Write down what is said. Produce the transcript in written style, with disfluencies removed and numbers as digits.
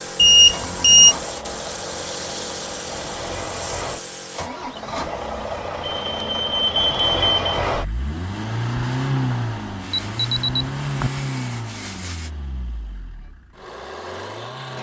(no speech)